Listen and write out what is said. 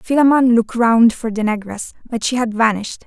Philemon looked round for the negress, but she had vanished.